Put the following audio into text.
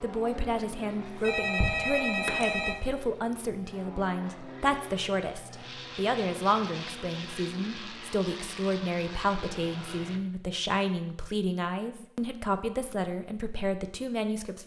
The boy put out his hand gropingly, turning his head with the pitiful uncertainty of the blind. "That's the shortest. The other is longer," explained Susan, still the extraordinary, palpitating Susan, with the shining, pleading eyes. Susan had copied this letter and prepared the 2 manuscripts